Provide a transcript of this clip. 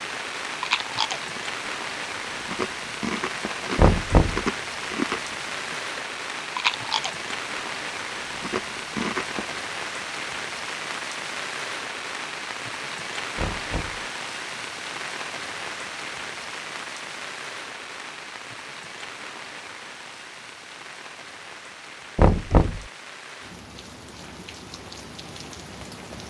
(no speech)